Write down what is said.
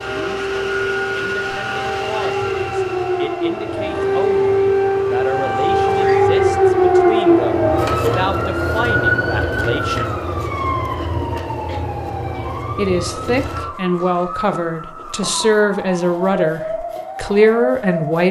It indicates only that a relation exists between them without defining that relation. It is thick and well covered to serve as a rudder, clearer and whiter.